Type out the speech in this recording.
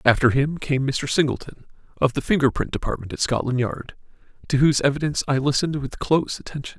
After him came Mr. Singleton, of the fingerprint department at Scotland Yard, to whose evidence I listened with close attention.